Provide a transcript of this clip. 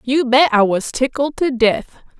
You bet I was tickled to death.